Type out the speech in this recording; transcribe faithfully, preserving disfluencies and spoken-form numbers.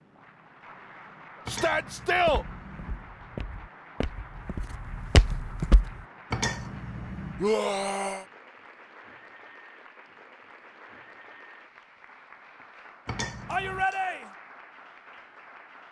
Stand still! Are you ready?